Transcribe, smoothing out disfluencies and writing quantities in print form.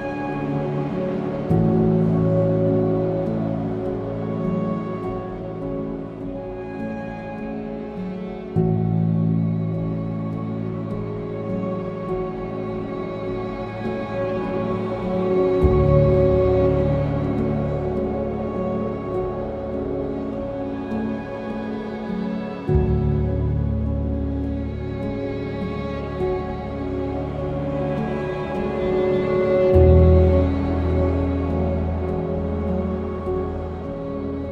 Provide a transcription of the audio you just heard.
(no speech)